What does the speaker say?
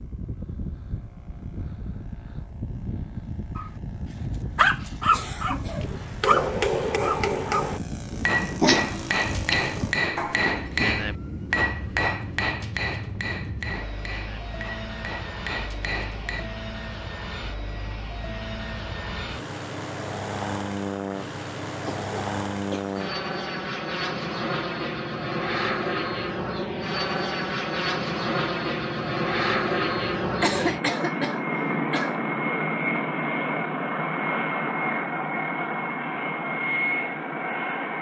(no speech)